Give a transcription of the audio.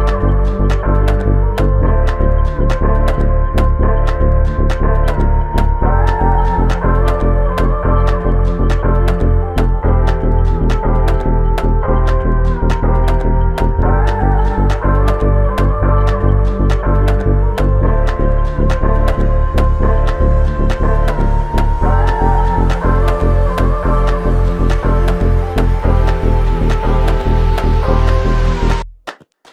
(no speech)